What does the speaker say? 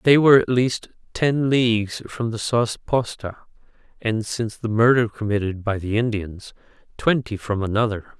They were at least 10 leagues from the Sos Posta, and since the murder committed by the Indians, 20 from another.